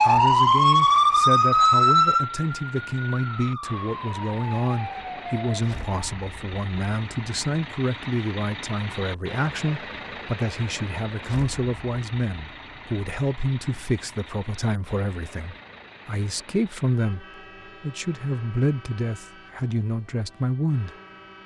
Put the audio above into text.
Others again said that however attentive the king might be to what was going on, it was impossible for one man to decide correctly the right time for every action, but that he should have a council of wise men who would help him to fix the proper time for everything. I escaped from them, but should have bled to death had you not dressed my wound.